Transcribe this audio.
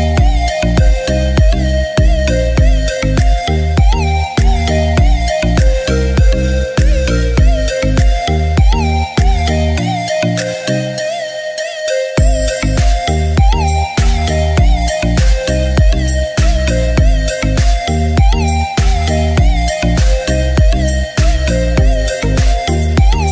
(no speech)